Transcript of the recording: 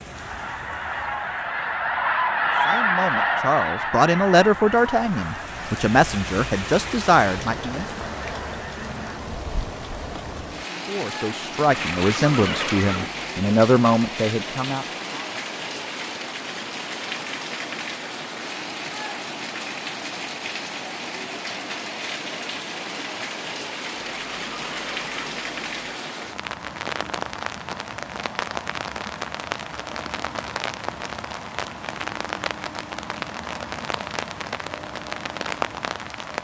Same moment Charles brought in a letter for D'Artagnan, which a messenger had just desired might be inscribed before so striking a resemblance to him. In another moment they had come out.